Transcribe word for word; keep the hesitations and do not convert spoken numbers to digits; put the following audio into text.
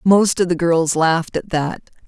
Most of the girls laughed at that.